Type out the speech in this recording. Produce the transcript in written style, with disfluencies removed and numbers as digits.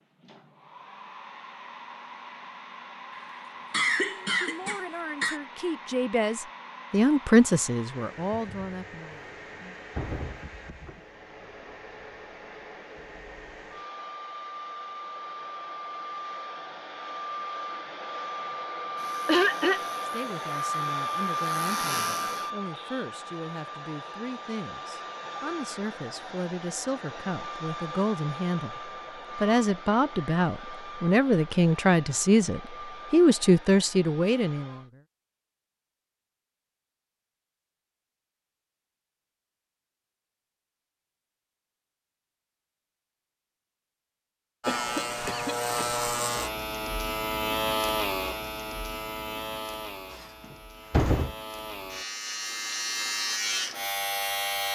Keep Jabez. The young princesses were all drawn up in Stay with us in our underground empire. Only first you will have to do 3 things. On the surface floated a silver cup with a golden handle, but as it bobbed about, whenever the king tried to seize it, he was too thirsty to wait any longer.